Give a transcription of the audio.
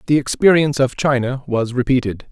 The experience of China was repeated.